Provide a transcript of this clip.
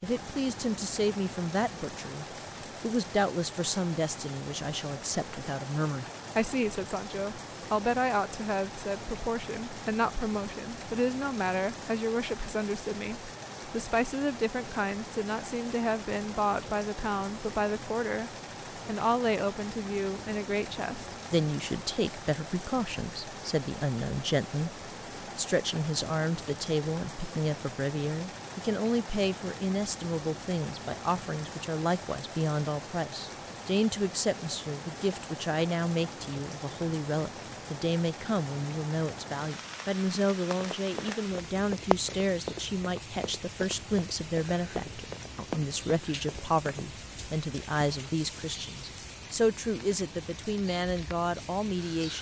If it pleased him to save me from that butchery, it was doubtless for some destiny which I shall accept without a murmur. I see, said Sancho. I'll bet I ought to have said proportion, and not promotion, but it is no matter, as your worship has understood me. The spices of different kinds did not seem to have been bought by the pound, but by the quarter, and all lay open to view in a great chest. Then you should take better precautions, said the unknown gently, stretching his arm to the table and picking up a breviary. We can only pay for inestimable things by offerings which are likewise beyond all price. Deign to accept, monsieur, the gift which I now make to you of a holy relic. The day may come when you will know its value. Mademoiselle de Langeais even went down a few stairs that she might catch the first glimpse of their benefactor in this refuge of poverty, and to the eyes of these Christians. So true is it that between man and God all mediation